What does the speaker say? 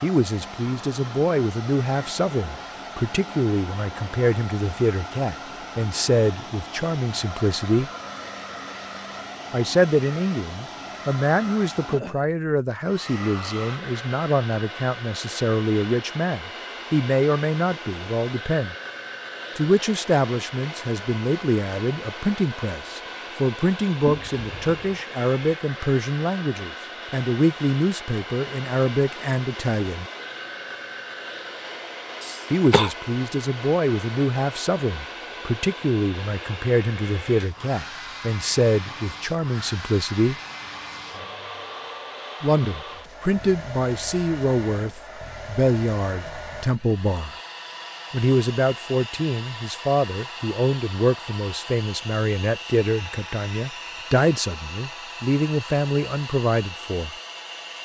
He was as pleased as a boy with a new half-sovereign, particularly when I compared him to the theatre cat, and said, with charming simplicity, I said that in England, a man who is the proprietor of the house he lives in is not on that account necessarily a rich man. He may or may not be, it all depends. To which establishments has been lately added a printing press for printing books in the Turkish, Arabic, and Persian languages, and a weekly newspaper in Arabic and Italian. He was as pleased as a boy with a new half-sovereign, particularly when I compared him to the theatre cat, and said, with charming simplicity, London, printed by C. Roworth, Belliard, Temple Bar. When he was about 14, his father, who owned and worked the most famous marionette theatre in Catania, died suddenly, leaving the family unprovided for.